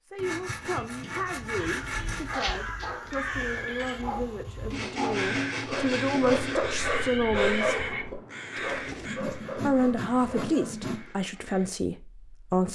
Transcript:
So you must come, have you, prepared to offer a lovely visit of the to the almost Sir Normans. Around half at least, I should fancy,